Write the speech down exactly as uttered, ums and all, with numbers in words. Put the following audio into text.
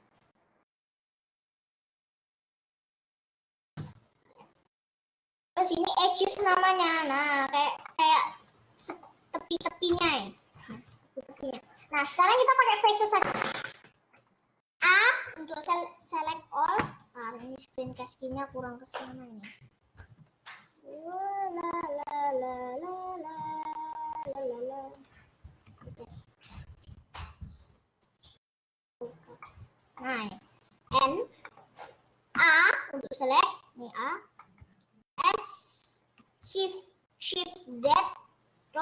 Terus ini edges namanya. Nah, kayak kayak tepi-tepinya ya. Nah, sekarang kita pakai faces saja. A untuk select all. Nah, ini screencast key-nya kurang ke sana ini. La la la la la la la la. Oke. Nah, ini. N A untuk select, ini A. S shift shift Z